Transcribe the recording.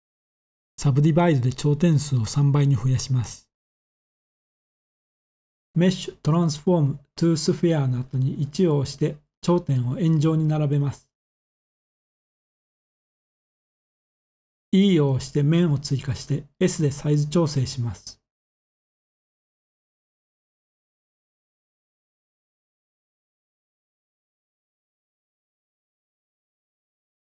サブディバイドで頂点数を3倍に増やします。Mesh Transform to Sphere の後に1を押して頂点を円状に並べます。E を押して面を追加して S でサイズ調整します。